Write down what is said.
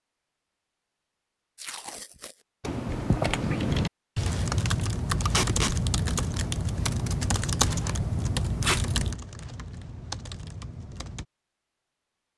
(no speech)